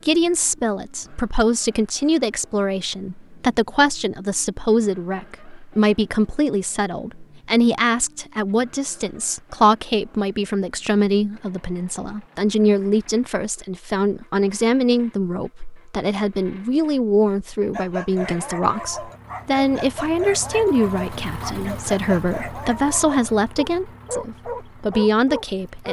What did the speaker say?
Gideon Spilett proposed to continue the exploration, that the question of the supposed wreck might be completely settled, and he asked at what distance Claw Cape might be from the extremity of the peninsula. The engineer leaped in first and found, on examining the rope, that it had been really worn through by rubbing against the rocks. "Then, if I understand you right, Captain," said Herbert, "the vessel has left again?" But beyond the cape, it